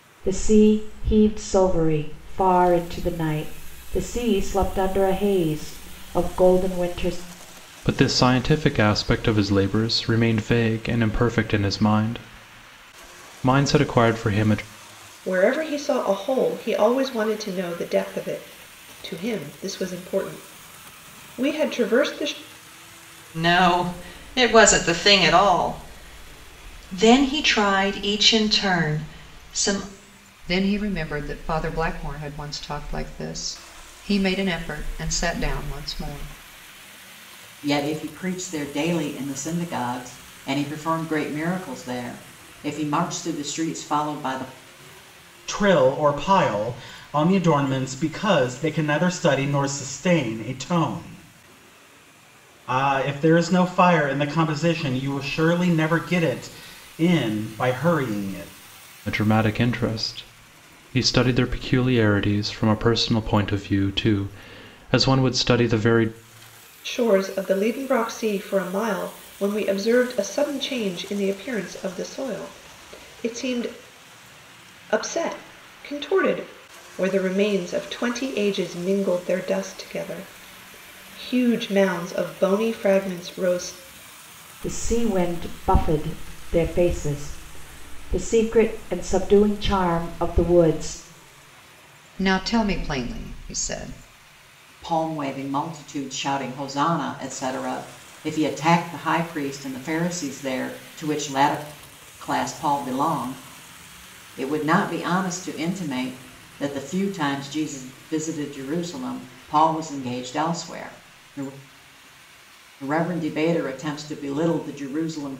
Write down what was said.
The sea heaved silvery far into the night. The sea slept under a haze of golden winters. But this scientific aspect of his labors remained vague and imperfect in his mind. Minds had acquired for him wherever he saw a hole, he always wanted to know the depth of it. To him, this was important. We had traversed the No, it wasn't the thing at all. Then he tried each in turn. Then he remembered that Father Blackmore had once talked like this. He made an effort and sat down once more. Yet if he preached there daily in the synagogues, and he performed great miracles there, if he marched through the streets followed by the trill or pile on the adornments because they can neither study nor sustain a tone. If there is no fire in the composition, you will surely never get it in by hurrying it. A dramatic interest. He studied their peculiarities from a personal point of view, too, as one would study the very shores of the Liedenbrock Sea for a mile when we observed a sudden change in the appearance of the soil. It seemed upset, contorted, where the remains of 20 ages mingled their dust together. Huge mounds of bony fragments rose. The sea wind buffeted their faces, the secret and subduing charm of the woods. Now tell me plainly, he said. Palm-waving multitudes shouting Hosanna, etc. If he attacked the high priest and the Pharisees there, to which latter class Paul belonged, it would not be honest to intimate that the few times Jesus visited Jerusalem, Paul was engaged elsewhere. The Reverend debater attempts to belittle the Jerusalem